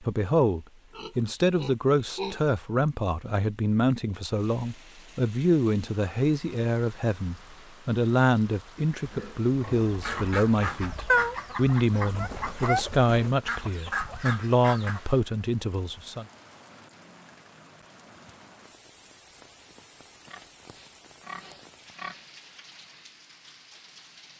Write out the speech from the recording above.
For behold, instead of the gross turf rampart I had been mounting for so long, a view into the hazy air of heaven, and a land of intricate blue hills below my feet. Windy morning, with a sky much clear, and long and potent intervals of sun.